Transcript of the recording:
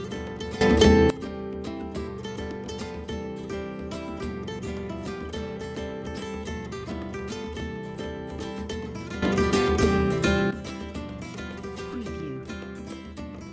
(no speech)